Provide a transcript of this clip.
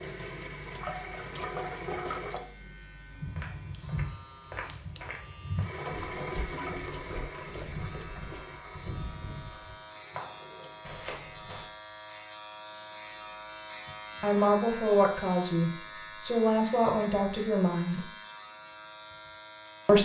I marvel for what cause ye. Sir Launcelot went out of your mind.